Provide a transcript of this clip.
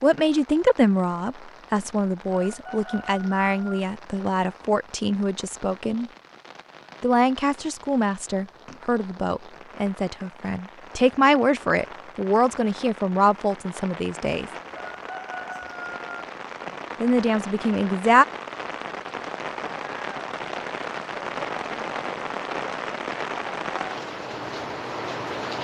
"What made you think of them, Rob?" asked one of the boys, looking admiringly at the lad of 14 who had just spoken. The Lancaster schoolmaster heard of the boat and said to a friend, "Take my word for it, the world's going to hear from Rob Fulton some of these days." Then the damsel became